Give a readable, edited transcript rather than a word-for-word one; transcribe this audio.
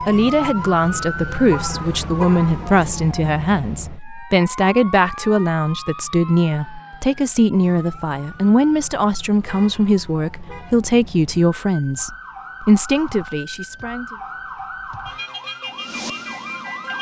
Anita had glanced at the proofs which the woman had thrust into her hands, then staggered back to a lounge that stood near. Take a seat nearer the fire, and when Mr. Ostrom comes from his work, he'll take you to your friends. Instinctively, she sprang to...